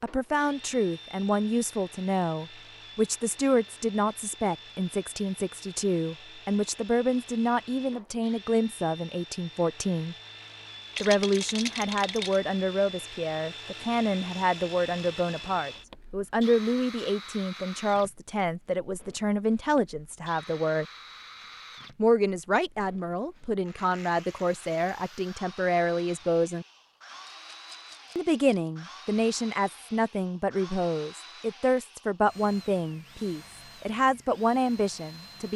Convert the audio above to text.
A profound truth, and one useful to know, which the Stuarts did not suspect in 1662, and which the Bourbons did not even obtain a glimpse of in 1814. The Revolution had had the word under Robespierre, the Canon had had the word under Bonaparte. It was under Louis XVIII and Charles X that it was the turn of intelligence to have the word. "Morgan is right, Admiral," put in Conrad the Corsair, acting temporarily as bosun. In the beginning, the nation asks nothing but repose. It thirsts for but one thing, peace. It has but one ambition, to be